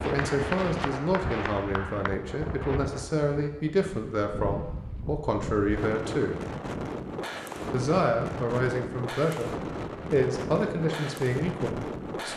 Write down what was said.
For insofar as it is not in harmony with our nature, it will necessarily be different therefrom, or contrary thereto. Desire, arising from pleasure, is, other conditions being equal,